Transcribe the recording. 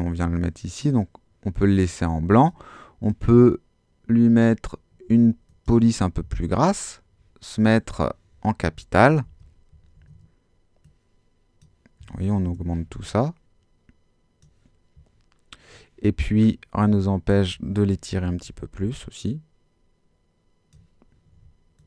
On vient le mettre ici, donc on peut le laisser en blanc. On peut lui mettre une police un peu plus grasse, se mettre en capital. Vous voyez, on augmente tout ça. Et puis, rien ne nous empêche de l'étirer un petit peu plus aussi.